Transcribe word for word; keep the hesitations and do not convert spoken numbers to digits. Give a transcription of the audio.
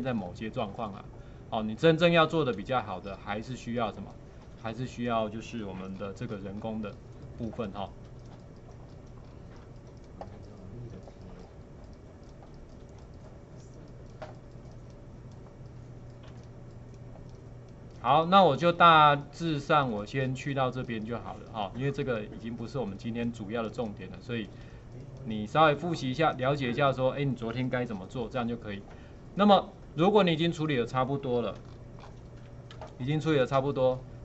在某些状况啊，哦，你真正要做的比较好的，还是需要什么？还是需要就是我们的这个人工的部分哈。好，那我就大致上我先去到这边就好了哈，因为这个已经不是我们今天主要的重点了，所以你稍微复习一下，了解一下说，哎，你昨天该怎么做，这样就可以。那么如果你已经处理的差不多了，已经处理的差不多，